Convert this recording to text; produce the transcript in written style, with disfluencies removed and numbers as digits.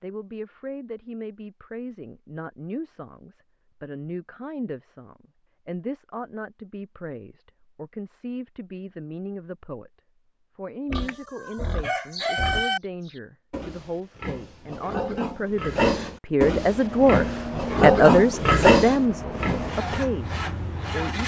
They will be afraid that he may be praising not new songs, but a new kind of song, and this ought not to be praised, or conceived to be the meaning of the poet. For any musical innovation is full of danger to the whole state, and ought to be prohibited. Appeared as a dwarf, at others as a damsel, a page, or even